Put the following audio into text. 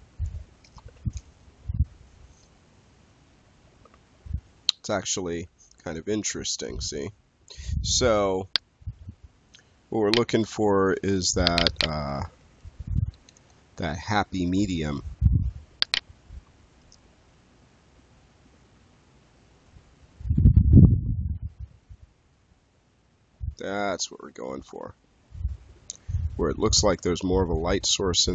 It's actually kind of interesting, see? So what we're looking for is that that happy medium. That's what we're going for. Where it looks like there's more of a light source in